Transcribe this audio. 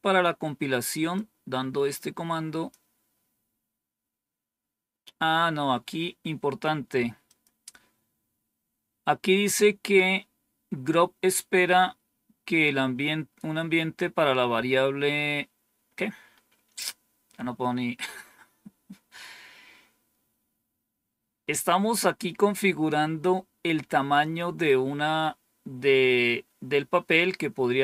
Para la compilación, dando este comando. No, aquí importante. Aquí dice que grub espera que un ambiente para la variable... ¿Qué? Ya no puedo ni... Estamos aquí configurando el tamaño de del papel que podría